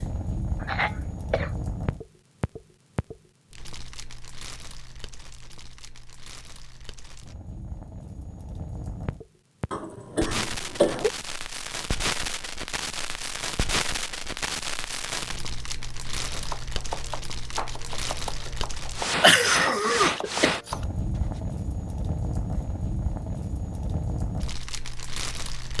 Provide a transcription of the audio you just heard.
(no speech)